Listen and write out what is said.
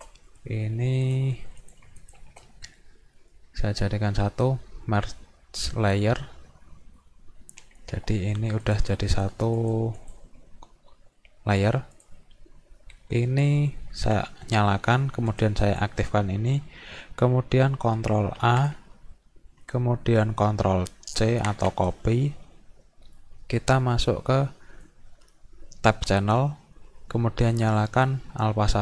Ini saya jadikan satu, merge layer. Jadi ini udah jadi satu layer. Ini saya nyalakan, kemudian saya aktifkan ini, kemudian Ctrl A, kemudian Ctrl C atau copy. Kita masuk ke tab channel, kemudian nyalakan alpha